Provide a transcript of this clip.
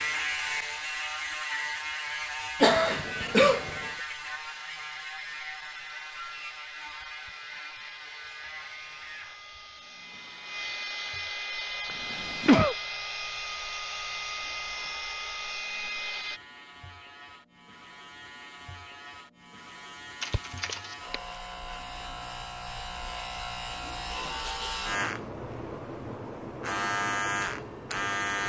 (no speech)